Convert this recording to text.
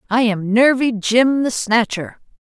I am Nervy Jim the Snatcher.